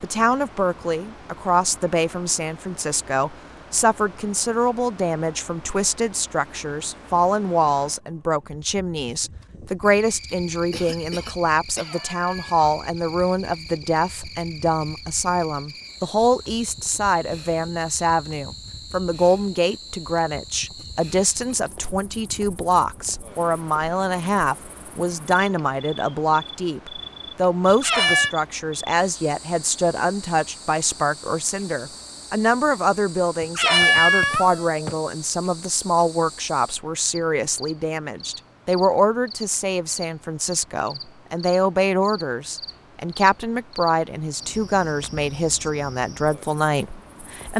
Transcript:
The town of Berkeley, across the bay from San Francisco, suffered considerable damage from twisted structures, fallen walls, and broken chimneys, the greatest injury being in the collapse of the town hall and the ruin of the deaf and dumb asylum. The whole east side of Van Ness Avenue, from the Golden Gate to Greenwich, a distance of 22 blocks, or 1.5 miles, was dynamited a block deep, though most of the structures as yet had stood untouched by spark or cinder. A number of other buildings in the outer quadrangle and some of the small workshops were seriously damaged. They were ordered to save San Francisco, and they obeyed orders, and Captain McBride and his 2 gunners made history on that dreadful night.